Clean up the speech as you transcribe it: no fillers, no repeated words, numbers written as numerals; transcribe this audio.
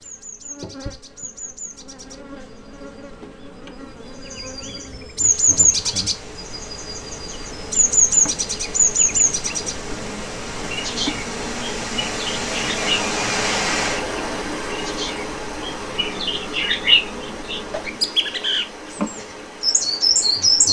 (no speech)